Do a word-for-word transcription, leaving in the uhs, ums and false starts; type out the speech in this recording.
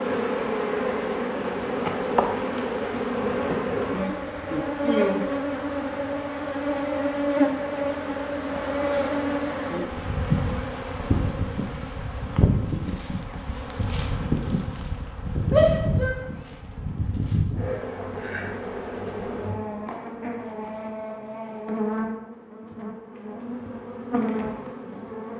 Mm.